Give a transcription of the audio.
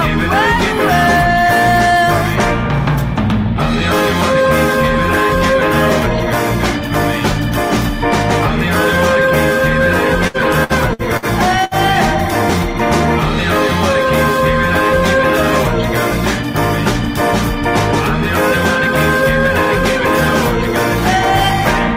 (no speech)